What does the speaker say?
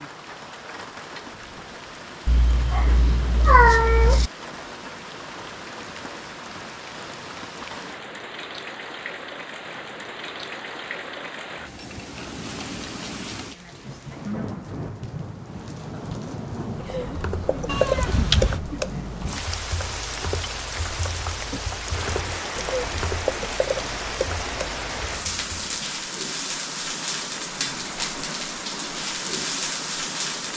(no speech)